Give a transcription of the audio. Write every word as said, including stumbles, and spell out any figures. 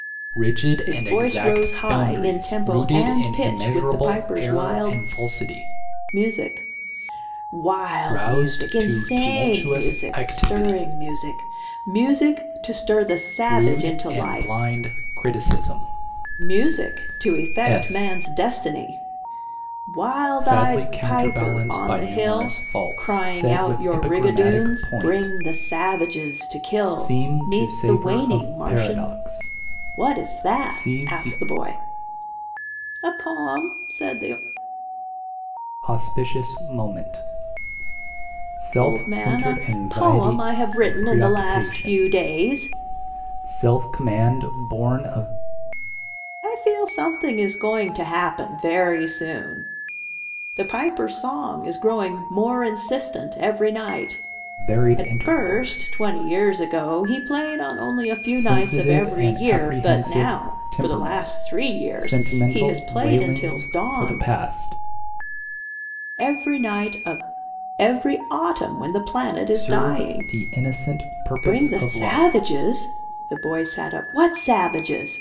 Rigid and voice exact rose high in tempo rooted and in pitch with the piper's wild and falsity. Music. Wild roused music, insane music, activity. Stirring music. Music to stir the savage Rude into and life. Blind criticism. Music to effect S. man's destiny. Wild-eyed piper on the hill, crying out your rigadoons, bring the savages to kill. Seem Meet to the waning Martian. Paradox. What is that? Sees asked the... the boy. A poem, said the auspicious moment. Self-centered anxiety. Poem I have written in the last few days. Self-command born of. I feel something is going to happen very soon. The piper's song is growing more insistent every night. Varied At first, twenty years ago, he played on only a few nights of every year, but now, for the last three years, he has played until dawn. For the past. Every night of every autumn when the planet is Serve dying. The innocent purpose Bring the of savages. Life. The boy sat up. What savages?